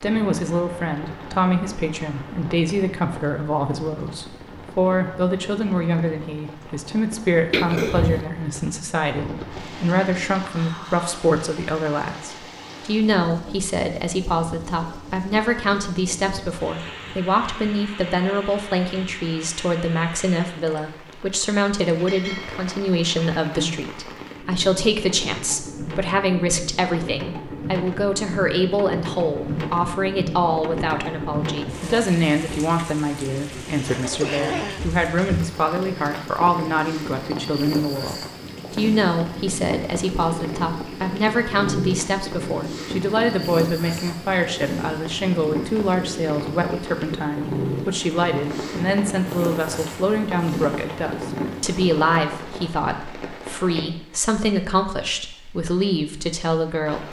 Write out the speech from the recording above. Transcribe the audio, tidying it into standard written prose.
Demi was his little friend, Tommy his patron, and Daisy the comforter of all his woes. For, though the children were younger than he, his timid spirit found pleasure in their innocent society, and rather shrunk from the rough sports of the elder lads. "Do you know," he said, as he paused at the top, "I've never counted these steps before." They walked beneath the venerable flanking trees toward the Maxineff villa, which surmounted a wooded continuation of the street. "I shall take the chance, but having risked everything, I will go to her able and whole, offering it all without an apology." "A dozen nans if you want them, my dear," answered Mr. Bear, who had room in his fatherly heart for all the naughty, neglected children in the world. "Do you know," he said, as he paused at the top, "I've never counted these steps before." She delighted the boys by making a fire ship out of the shingle with 2 large sails wet with turpentine, which she lighted, and then sent the little vessel floating down the brook at dusk. To be alive, he thought, free, something accomplished, with leave to tell the girl.